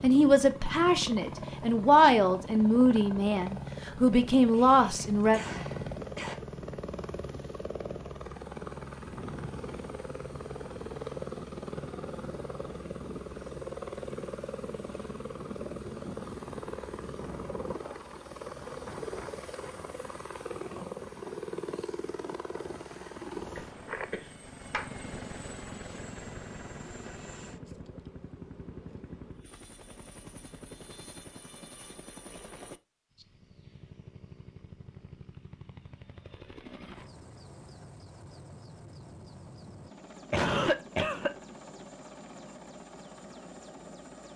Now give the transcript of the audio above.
and he was a passionate and wild and moody man who became lost in